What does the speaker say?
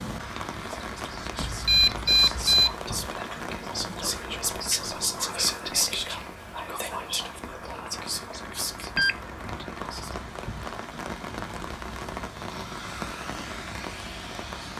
(no speech)